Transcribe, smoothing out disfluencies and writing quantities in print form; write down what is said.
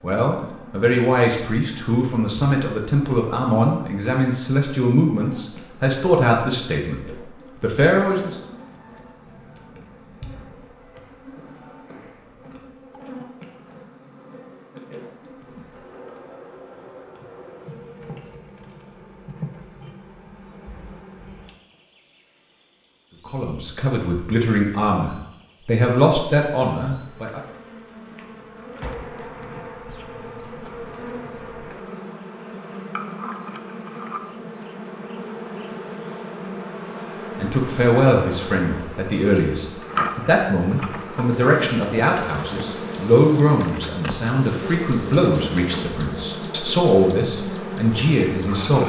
Well, a very wise priest who, from the summit of the Temple of Ammon, examines celestial movements, has thought out this statement. The pharaohs... columns covered with glittering armor. They have lost that honor by... and took farewell of his friend at the earliest. At that moment, from the direction of the outhouses, low groans and the sound of frequent blows reached the prince. Saw all this and jeered in his soul.